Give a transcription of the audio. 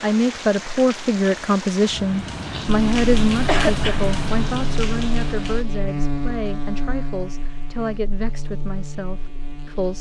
I make but a poor figure at composition. My head is much too fickle. My thoughts are running after birds' eggs, play, and trifles, till I get vexed with myself.